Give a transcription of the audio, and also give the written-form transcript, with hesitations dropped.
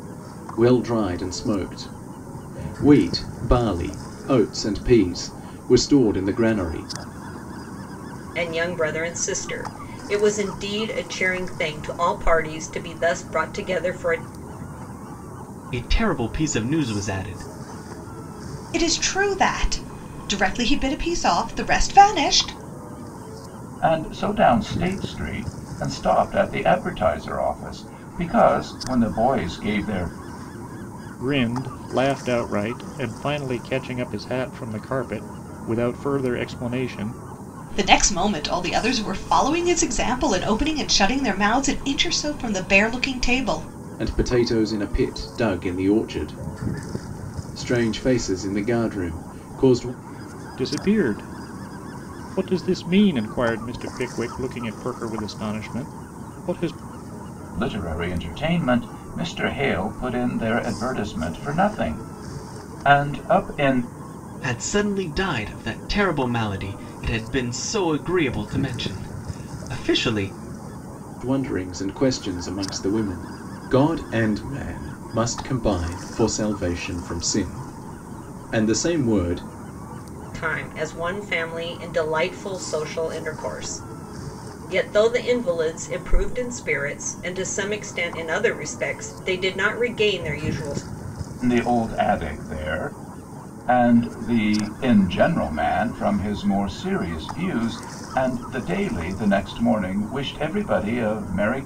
well dried and smoked. Wheat, barley, oats and peas were stored in the granary. And young brother and sister, it was indeed a cheering thing to all parties to be thus brought together for a terrible piece of news was added. It is true that, directly he bit a piece off, the rest vanished. And so down State Street and stopped at the advertiser office, because when the boys gave their... grinned, laughed outright, and finally catching up his hat from the carpet, without further explanation. The next moment all the others were following his example and opening and shutting their mouths an inch or so from the bare-looking table. And potatoes in a pit dug in the orchard. Strange faces in the guardroom caused... Disappeared. What does this mean? Inquired Mr. Pickwick, looking at Perker with astonishment. What has... Literary entertainment, Mr. Hale put in their advertisement for nothing. And up in... had suddenly died of that terrible malady it had been so agreeable to mention. Officially... Wonderings and questions amongst the women. God and man must combine for salvation from sin. And the same word... time as one family in delightful social intercourse. Yet though the invalids improved in spirits, and to some extent in other respects, they did not regain their usual... The old attic there, and the in-general man from his more serious views, and the Daily the next morning wished everybody a Merry